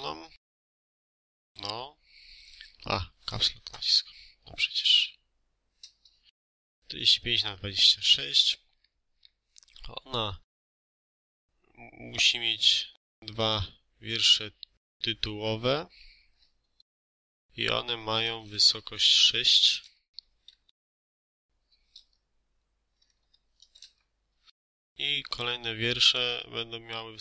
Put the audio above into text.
No. Kapslok naciskam. No przecież. 45/26. Ona musi mieć 2 wiersze tytułowe. I one mają wysokość 6. I kolejne wiersze będą miały